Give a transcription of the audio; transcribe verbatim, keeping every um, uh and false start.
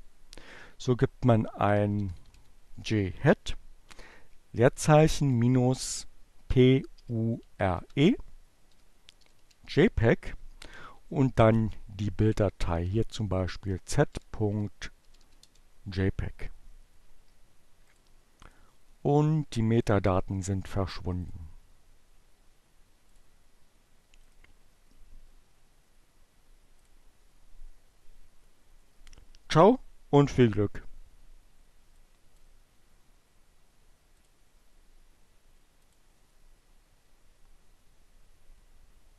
So gibt man ein J-Head, Leerzeichen minus P U R E, JPEG und dann die Bilddatei, hier zum Beispiel z.jpg. Und die Metadaten sind verschwunden. Ciao und viel Glück!